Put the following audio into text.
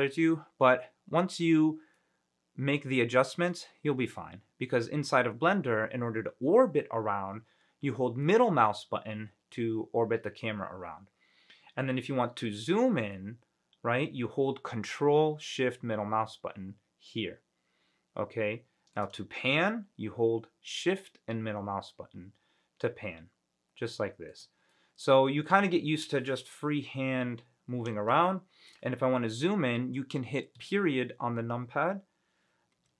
to, but once you make the adjustments, you'll be fine. Because inside of Blender, in order to orbit around, you hold middle mouse button to orbit the camera around. And then if you want to zoom in, right, you hold Control Shift middle mouse button here. Okay, now to pan, you hold Shift and middle mouse button to pan, just like this. So you kind of get used to just freehand moving around. And if I want to zoom in, you can hit period on the numpad